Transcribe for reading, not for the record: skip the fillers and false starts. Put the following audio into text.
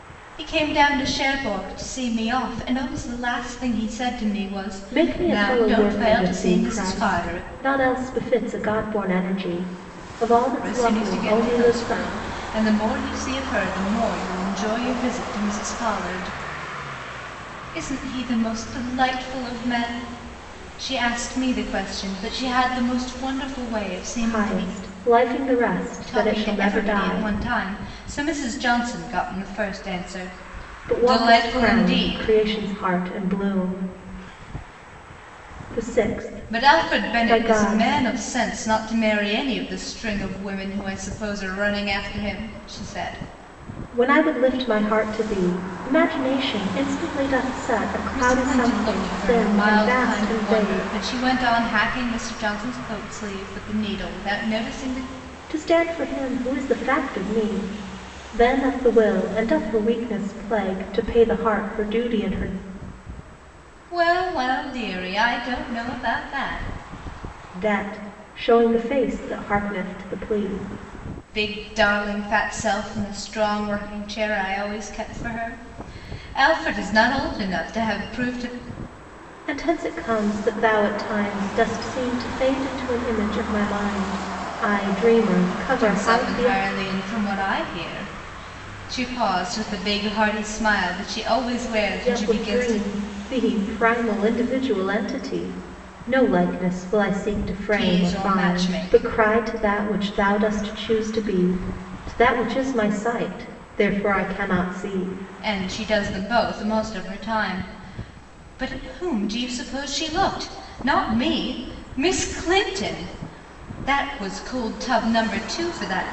He came down to Cherbourg to see me off, and almost the last thing he said to me was, "Now, don't fail to see Mrs. Carter." None else befits a God-born energy. Of all that's lovely, only this friend. And the more you see of her, the more you'll enjoy your visit to Mrs. Pollard. "Isn't he the most delightful of men?" She asked me the question, but she had the most wonderful way of seeming to be lifing the rest, that it shall never die. At one time, so Mrs. Johnson got in the first answer. But delightful indeed, creation's heart and bloom. The 6th. But Alfred Bennett is a man of sense not to marry any of the string of women who I suppose are running after him, she said. When I would lift my heart to thee, imagination instantly doth set a cloudy something thin and vast and vague. But she went on hacking Mr. Johnson's coat sleeve with the needle without noticing the... To stand for him who is the fact of me. Then doth the will and doth her weakness plague to pay the heart her duty and her... Well, well, dearie, I don't know about that. Debt, showing the face that hearkeneth to the plea. Big, darling, fat self in the strong working chair I always kept for her. Alfred is not old enough to have proved it. And hence it comes that thou at times dost seem to fade into an image of my mind. I, dreamer, cover entirely, and from what I hear. She paused with the big, hearty smile that she always wears when she begins to... The primal individual entity. No likeness will I seek to frame or find, but cry to that which thou dost choose to be, to that which is my sight, therefore I cannot see. And she does them both most of her time. But at whom do you suppose she looked? Not me, Miss Clinton. That was cold tub number 2 for that